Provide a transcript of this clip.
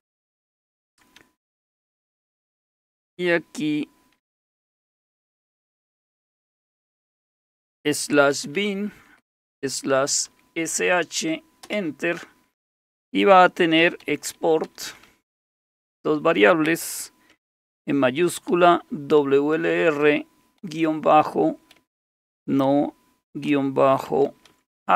E aqui /bin /sh enter y va a tener export, dos variables en mayúscula WLR _no_